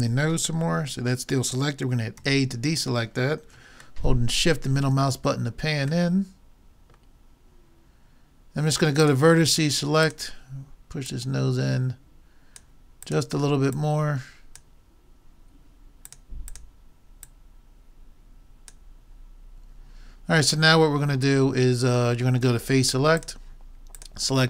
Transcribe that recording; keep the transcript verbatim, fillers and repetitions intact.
the nose some more. So that's still selected. We're going to hit A to deselect that. Holding shift and middle mouse button to pan in. I'm just going to go to vertices, select, push this nose in just a little bit more. Alright, so now what we're going to do is uh, you're going to go to face select, select